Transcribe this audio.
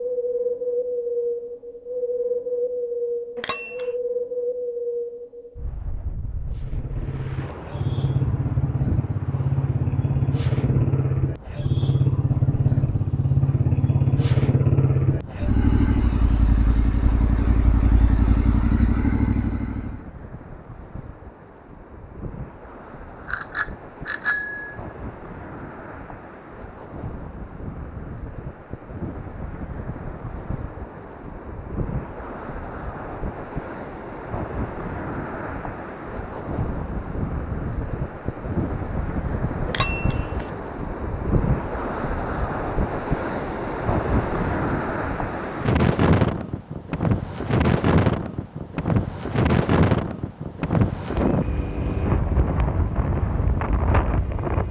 (no speech)